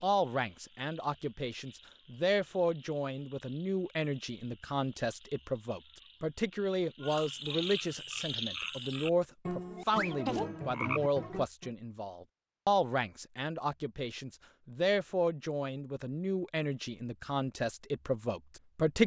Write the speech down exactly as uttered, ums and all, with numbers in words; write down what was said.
all ranks and occupations therefore joined with a new energy in the contest it provoked. Particularly was the religious sentiment of the North profoundly moved by the moral question involved. All ranks and occupations therefore joined with a new energy in the contest it provoked. Particularly